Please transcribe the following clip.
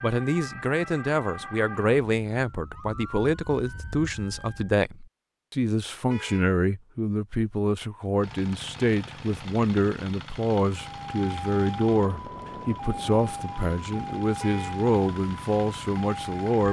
But in these great endeavors, we are gravely hampered by the political institutions of today. See this functionary, whom the people escort in state with wonder and applause to his very door. He puts off the pageant with his robe and falls so much the lower